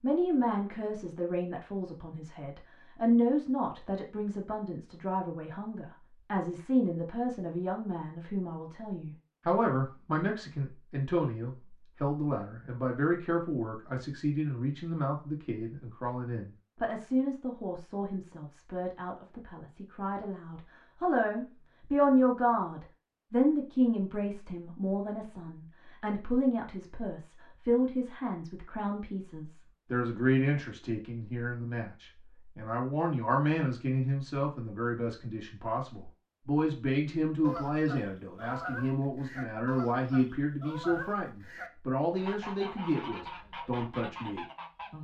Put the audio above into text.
Many a man curses the rain that falls upon his head, and knows not that it brings abundance to drive away hunger, as is seen in the person of a young man of whom I will tell you. However, my Mexican, Antonio, held the ladder, and by very careful work I succeeded in reaching the mouth of the cave and crawling in. But as soon as the horse saw himself spurred out of the palace, he cried aloud, "Hollo! Be on your guard!" Then the king embraced him more than a son, and pulling out his purse, filled his hands with crown pieces. There is a great interest taken here in the match, and I warn you, our man is getting himself in the very best condition possible. Boys begged him to apply his antidote, asking him what was the matter and why he appeared to be so frightened. But all the answer they could get was, "Don't touch me."